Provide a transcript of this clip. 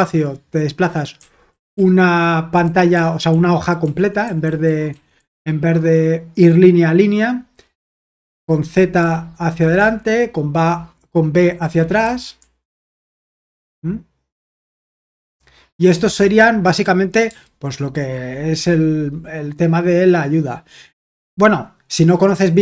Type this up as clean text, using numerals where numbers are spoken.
espacio te desplazas una pantalla, o sea, una hoja completa en vez de ir línea a línea, con Z hacia adelante, con B hacia atrás. Y estos serían básicamente pues lo que es el tema de la ayuda. Bueno, si no conoces bien